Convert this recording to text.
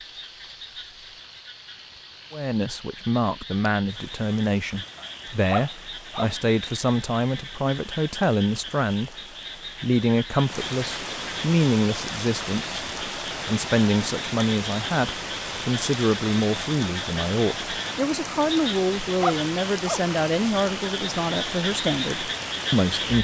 Awareness which marked the man of determination. There, I stayed for some time at a private hotel in the Strand, leading a comfortless, meaningless existence, and spending such money as I had, considerably more freely than I ought. It was a cardinal rule with Lillian never to send out any article that was not up to her standard. Almost